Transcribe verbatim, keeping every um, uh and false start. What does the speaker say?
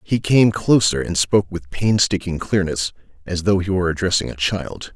He came closer and spoke with painstaking clearness, as though he were addressing a child.